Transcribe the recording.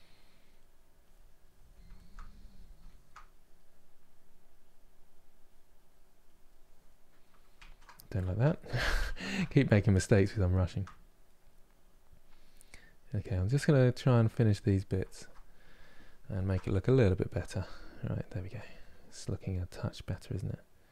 Don't like that. Keep making mistakes because I'm rushing. Okay, I'm just going to try and finish these bits and make it look a little bit better. Right, there we go. It's looking a touch better, isn't it?